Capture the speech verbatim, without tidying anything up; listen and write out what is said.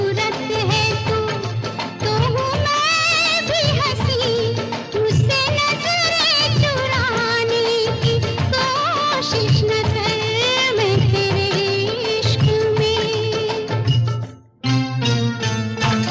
(no speech)